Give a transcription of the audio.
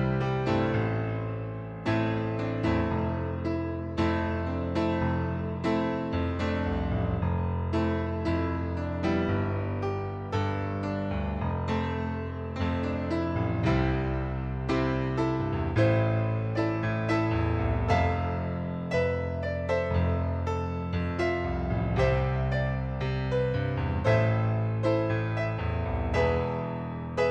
(no speech)